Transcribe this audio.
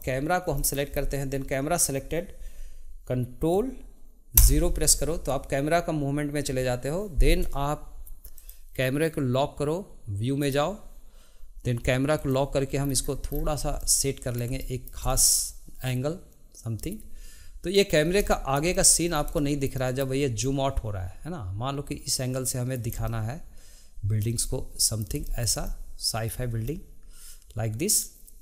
Camera को हम select करते हैं, then camera selected, control 0 press करो तो आप कैमरा का मूवमेंट में चले जाते हो। देन आप कैमरे को लॉक करो, व्यू में जाओ, देन कैमरा को लॉक करके हम इसको थोड़ा सा सेट कर लेंगे एक खास एंगल समथिंग। तो ये कैमरे का आगे का सीन आपको नहीं दिख रहा है जब ये जूम आउट हो रहा है ना। मान लो कि इस एंगल से हमें दिखाना है बिल्डिंग्स को समथिंग ऐसा, साई-फाई बिल्डिंग लाइक दिस।